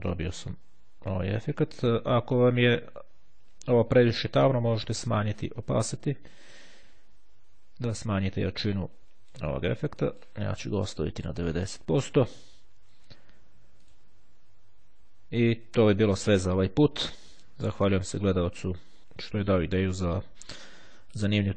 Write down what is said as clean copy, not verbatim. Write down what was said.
Dobio sam ovaj efekt. Ako vam je ovo previše tamno, možete smanjiti opacity, da smanjite jačinu ovog efekta. Ja ću ga ostaviti na 90%. I to je bilo sve za ovaj put. Zahvaljujem se gledalcu što je dao ideju za zanimljiv